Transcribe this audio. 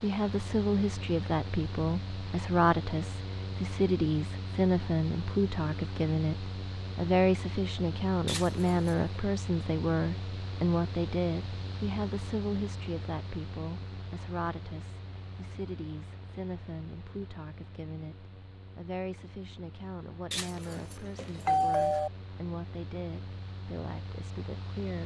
We have the civil history of that people, as Herodotus, Thucydides, Xenophon, and Plutarch have given it, a very sufficient account of what manner of persons they were, and what they did. We have the civil history of that people, as Herodotus, Thucydides, Xenophon, and Plutarch have given it, a very sufficient account of what manner of persons they were, and what they did. The elect is to live clear